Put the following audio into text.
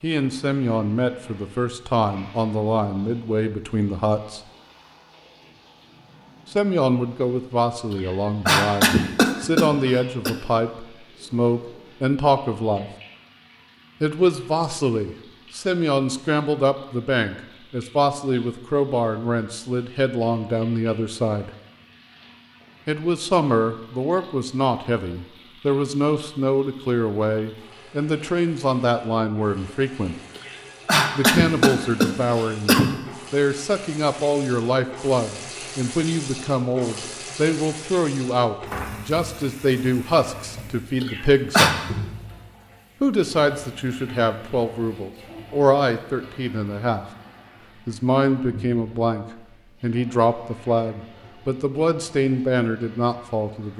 He and Semyon met for the first time on the line midway between the huts. Semyon would go with Vasily along the line, sit on the edge of a pipe, smoke, and talk of life. It was Vasily. Semyon scrambled up the bank as Vasily with crowbar and wrench slid headlong down the other side. It was summer, the work was not heavy, there was no snow to clear away, and the trains on that line were infrequent. The cannibals are devouring you. They are sucking up all your lifeblood, and when you become old, they will throw you out, just as they do husks to feed the pigs. Who decides that you should have 12 rubles, or I 13.5? His mind became a blank, and he dropped the flag, but the blood-stained banner did not fall to the ground.